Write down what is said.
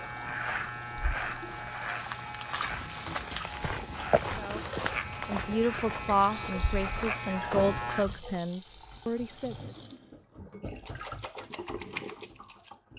A beautiful cloth with bracelets and gold cloak pins. 46.